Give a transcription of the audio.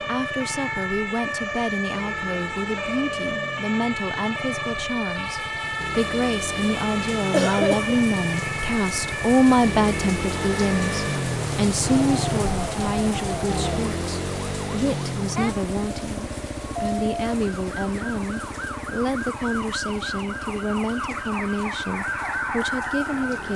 After supper, we went to bed in the alcove where the beauty, the mental and physical charms, the grace and the ardor of our lovely nun cast all my bad temper to the winds, and soon restored me to my usual good spirits. Wit was never wanting, and the amiable M.M. led the conversation to the romantic combination which had given her the